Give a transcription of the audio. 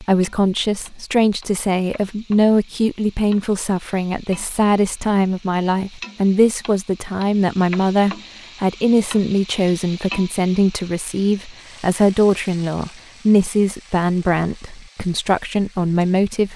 I was conscious, strange to say, of no acutely painful suffering at this saddest time of my life, and this was the time that my mother had innocently chosen for consenting to receive as her daughter-in-law, Mrs. Van Brandt. Construction on my motive